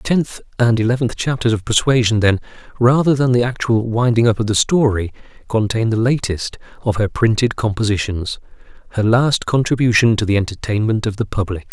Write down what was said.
10th and 11th chapters of Persuasion, then, rather than the actual winding up of the story, contain the latest of her printed compositions, her last contribution to the entertainment of the public.